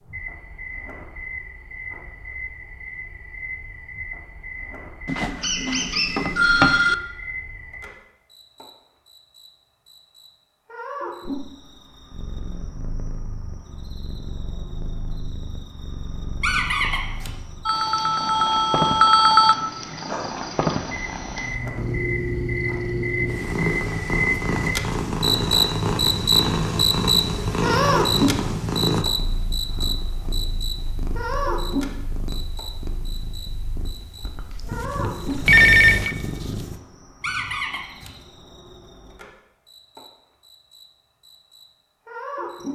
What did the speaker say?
(no speech)